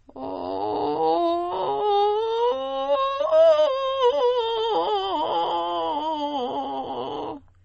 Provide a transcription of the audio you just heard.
(no speech)